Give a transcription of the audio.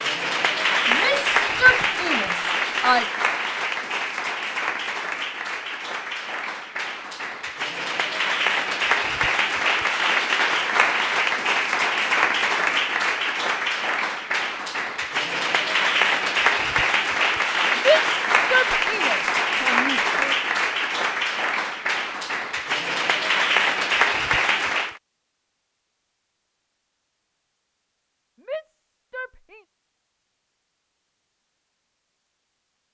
Mr. Enos,